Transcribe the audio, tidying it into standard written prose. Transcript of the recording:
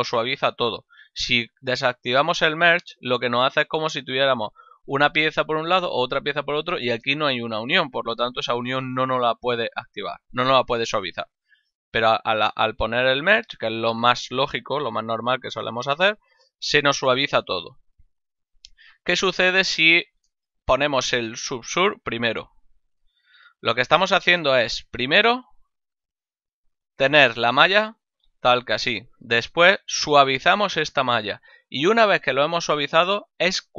suaviza todo. Si desactivamos el merge, lo que nos hace es como si tuviéramos una pieza por un lado o otra pieza por otro, y aquí no hay una unión, por lo tanto esa unión no nos la puede activar, no nos la puede suavizar. Pero al poner el merge, que es lo más lógico, lo más normal que solemos hacer, se nos suaviza todo. ¿Qué sucede si ponemos el subsur primero? Lo que estamos haciendo es, primero, tener la malla tal que así. Después suavizamos esta malla. Y una vez que lo hemos suavizado, es